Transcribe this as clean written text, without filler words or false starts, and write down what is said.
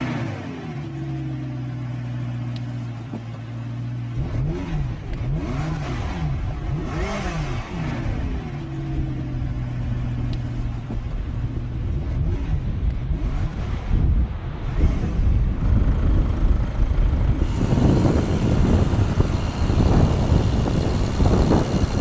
(no speech)